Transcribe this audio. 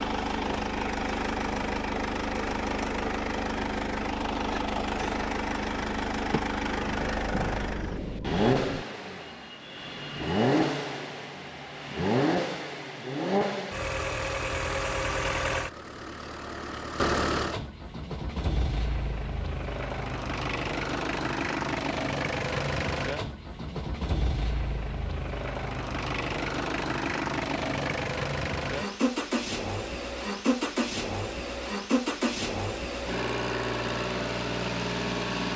(no speech)